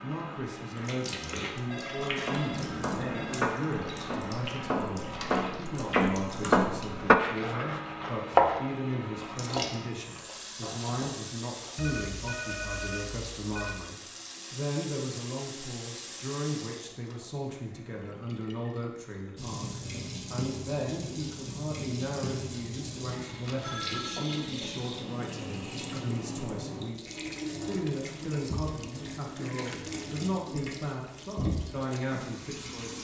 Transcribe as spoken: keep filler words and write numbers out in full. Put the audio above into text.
Narcris was a mercenary who all anyone said was good and right at heart. Did not Narcris possibly cure her? But even in his present condition, his mind was not wholly occupied in Augusta Margaret. Then there was a long pause, during which they were sauntering together under an old oak tree in the park. And then he could hardly now refuse to answer the letters which she would be sure to write to him at least twice a week. Feeling that killing Poppy, after all, was not neat bad fun, dining out in Fitzroy